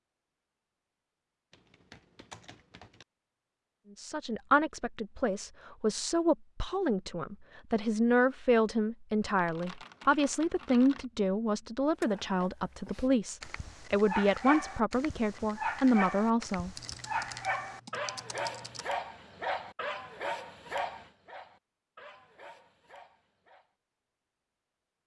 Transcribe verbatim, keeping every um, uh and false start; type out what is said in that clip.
Such an unexpected place was so appalling to him that his nerve failed him entirely. Obviously, the thing to do was to deliver the child up to the police. It would be at once properly cared for, and the mother also.